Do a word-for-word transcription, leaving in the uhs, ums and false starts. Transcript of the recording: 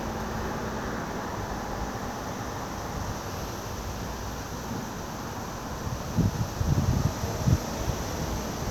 (no speech)